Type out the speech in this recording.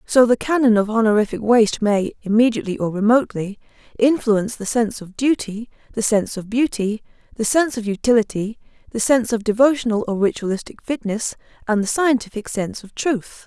So the canon of honorific waste may, immediately or remotely, influence the sense of duty, the sense of beauty, the sense of utility, the sense of devotional or ritualistic fitness, and the scientific sense of truth.